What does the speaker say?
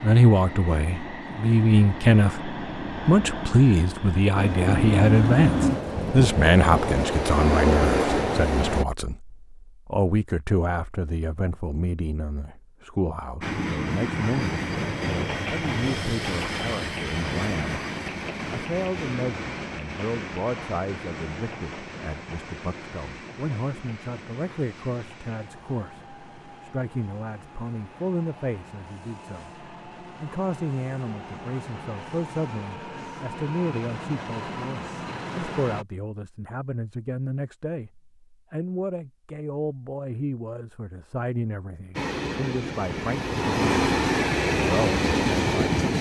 Then he walked away, leaving Kenneth much pleased with the idea he had advanced. "This man Hopkins gets on my nerves," said Mr. Watson. A week or two after the eventful meeting on the schoolhouse, the next morning, every newspaper character in the land assailed and measured and hurled broadsides of invective at Mr. Buckstone. One horseman shot directly across Tad's course, striking the lad's pony full in the face as he did so, and causing the animal to brace himself so suddenly as to nearly unseat both horses. This brought out the oldest inhabitants again the next day, and what a gay old boy he was for deciding everything, distinguished by frankness. Well,